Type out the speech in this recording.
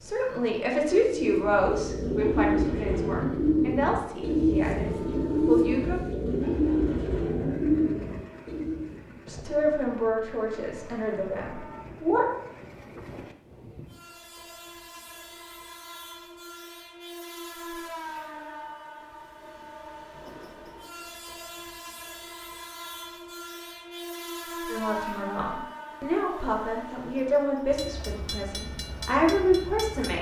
Certainly. If it suits you, Rose, replied Mr. Dinsmore. And Elsie, he added, will you come? Stir and bore torches under the lamp. What? Mortimer laughed. Now, Papa, that we are done with business for the present, I have a report to make.